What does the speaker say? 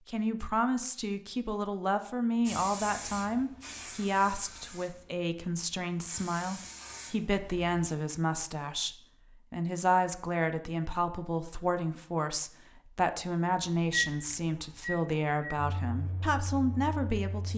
"Can you promise to keep a little love for me all that time?" he asked with a constrained smile. He bit the ends of his moustache, and his eyes glared at the impalpable thwarting force that to imagination seemed to fill the air about him. "Perhaps we'll never be able to.